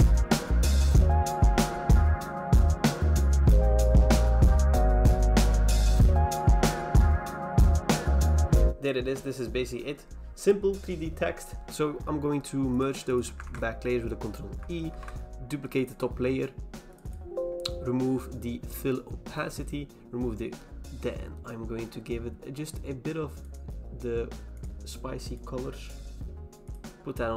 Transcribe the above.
There it is. This is basically it. Simple 3D text. So I'm going to merge those back layers with a Ctrl-E, duplicate the top layer, remove the fill opacity, then I'm going to give it just a bit of the spicy colors, put that on